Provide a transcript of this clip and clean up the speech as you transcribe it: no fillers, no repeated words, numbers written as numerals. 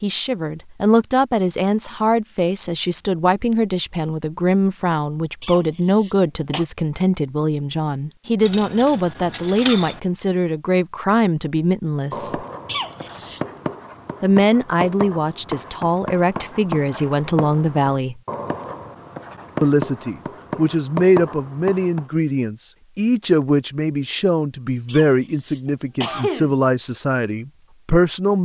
He shivered and looked up at his aunt's hard face as she stood wiping her dishpan with a grim frown which boded no good to the discontented William John. He did not know but that the lady might consider it a grave crime to be mittenless. The men idly watched his tall, erect figure as he went along the valley. Felicity, which is made up of many ingredients, each of which may be shown to be very insignificant in civilized society. Personal